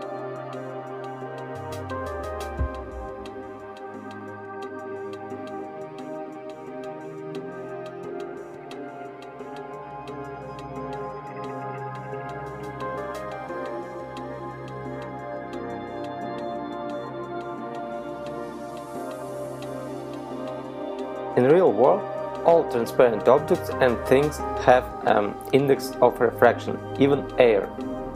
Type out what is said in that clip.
In the real world, all transparent objects and things have an index of refraction, even air.